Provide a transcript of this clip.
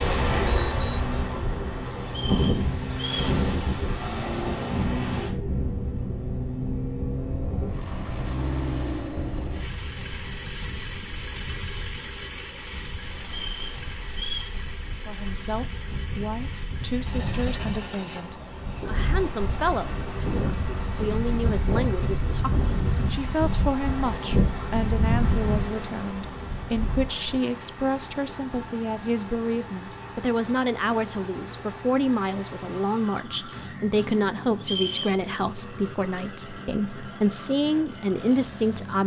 For himself, wife, 2 sisters, and a servant. A handsome fellow. If we only knew his language, we could talk to him. She felt for him much, and an answer was returned, in which she expressed her sympathy at his bereavement. But there was not an hour to lose, for 40 miles was a long march, and they could not hope to reach Granite House before night. And seeing an indistinct object